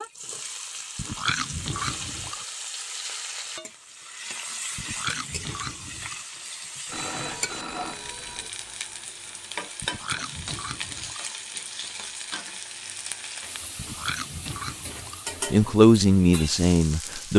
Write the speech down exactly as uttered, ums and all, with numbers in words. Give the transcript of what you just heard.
In closing, me the same.